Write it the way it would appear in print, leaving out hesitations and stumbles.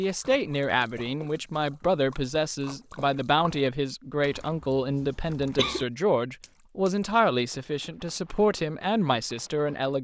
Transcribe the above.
The estate near Aberdeen, which my brother possesses by the bounty of his great-uncle independent of Sir George, was entirely sufficient to support him and my sister an elegant